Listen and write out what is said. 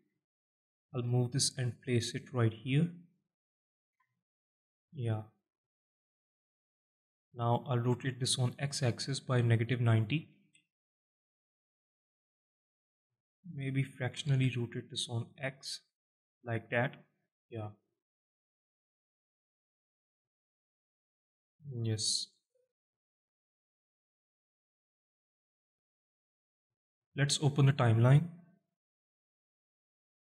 I'll move this and place it right here. Yeah. Now I'll rotate this on x-axis by -90. Maybe fractionally rotate this on x like that. Yeah. Yes. Let's open the timeline.